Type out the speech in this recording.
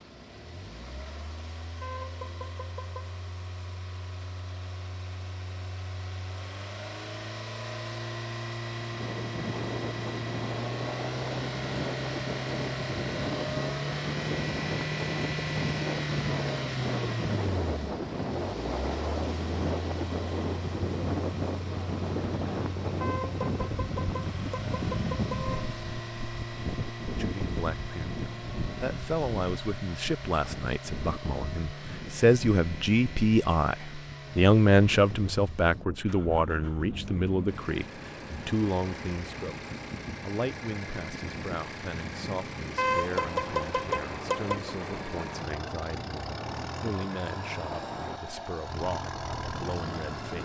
Black Panther. That fellow I was with in the ship last night, said Buck Mulligan, says you have GPI. The young man shoved himself backwards through the water and reached the middle of the creek in 2 long, clean strokes. A light wind passed his brow, fanning softly his fair, uncombed hair and stirring silver points of anxiety. Curly Madge shot up from the spur of rock, a glowing red face.